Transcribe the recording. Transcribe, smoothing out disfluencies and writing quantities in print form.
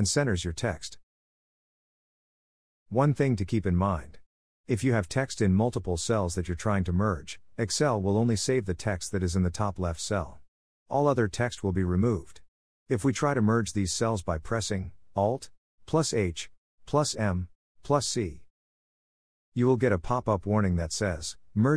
and centers your text. One thing to keep in mind. If you have text in multiple cells that you're trying to merge, Excel will only save the text that is in the top left cell. All other text will be removed. If we try to merge these cells by pressing Alt + H + M + C, you will get a pop-up warning that says, "Merge